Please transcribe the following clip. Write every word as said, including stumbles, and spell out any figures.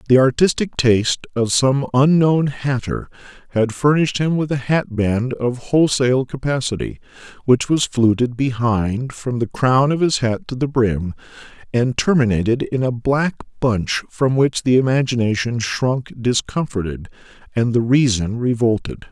The artistic taste of some unknown hatter had furnished him with a hatband of wholesale capacity, which was fluted behind from the crown of his hat to the brim, and terminated in a black bunch from which the imagination shrunk discomforted, and the reason revolted.